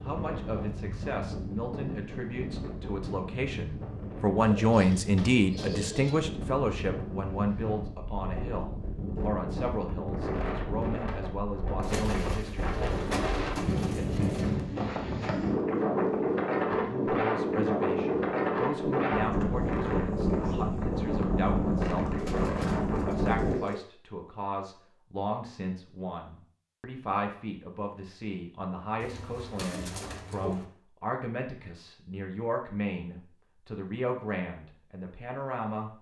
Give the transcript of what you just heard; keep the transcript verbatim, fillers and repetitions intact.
How much of its success Milton attributes to its location. For one joins, indeed, a distinguished fellowship when one builds upon a hill, or on several hills, as Roman as well as Bostonian history. Reservation. Those who went down toward these ruins, hot pincers of doubt and self-reproach, have sacrificed to a cause long since won. thirty-five feet above the sea, on the highest coastland from Argamenticus near York, Maine, to the Rio Grande, and the panorama